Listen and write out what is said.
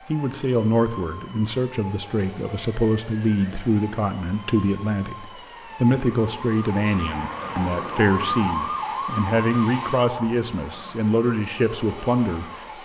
He would sail northward in search of the strait that was supposed to lead through the continent to the Atlantic, the mythical Strait of Anian in that fair sea, and having recrossed the isthmus and loaded his ships with plunder,